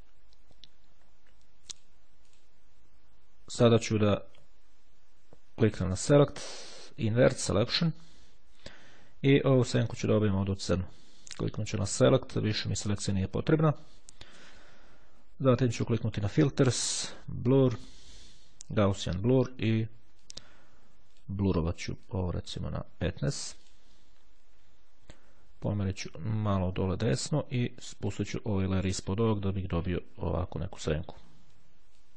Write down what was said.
Sada ću da kliknem na Select, Invert Selection i ovu senku ću da obijem ovdje u crnu. Kliknut ću na Select, više mi selekcija nije potrebna. Zatim ću kliknuti na Filters, Blur, Gaussian Blur i blurovat ću ovo recimo na 15. Pomerit ću malo dole desno i spustit ću ovaj layer ispod ovog da bih dobio ovako neku senku.